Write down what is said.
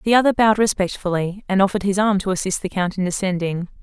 The other bowed respectfully and offered his arm to assist the Count in descending.